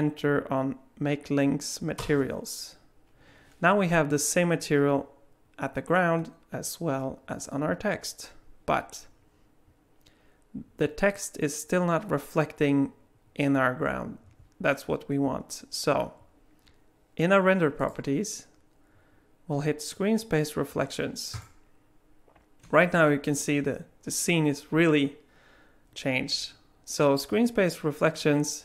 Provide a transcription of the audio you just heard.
enter on make links materials. Now we have the same material at the ground as well as on our text, but the text is still not reflecting in our ground. That's what we want. So in our render properties, we'll hit screen space reflections. Right now you can see the scene is really changed. So screen space reflections